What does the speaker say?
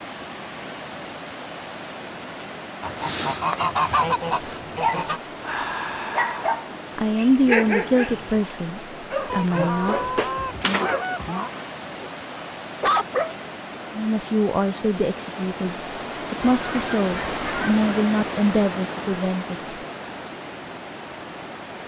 I am the only guilty person, am I not? In a few hours will be executed. It must be so, and I will not endeavor to prevent it.